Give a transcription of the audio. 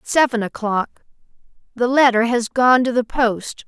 7 o'clock. The letter has gone to the post.